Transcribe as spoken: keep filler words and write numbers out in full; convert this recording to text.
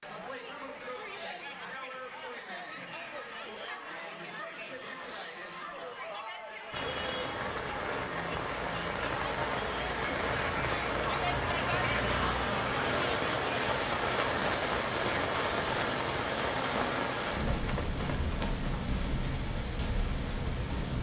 (no speech)